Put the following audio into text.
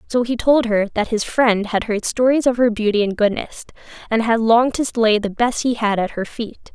So he told her that his friend had heard stories of her beauty and goodness, and had longed to lay the best he had at her feet.